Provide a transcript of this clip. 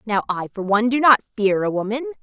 Now I, for one, do not fear a woman.